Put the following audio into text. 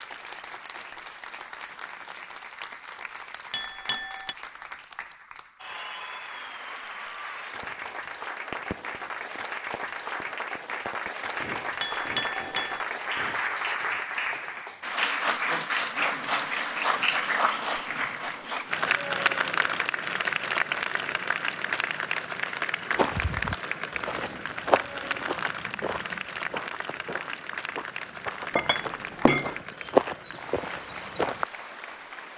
(no speech)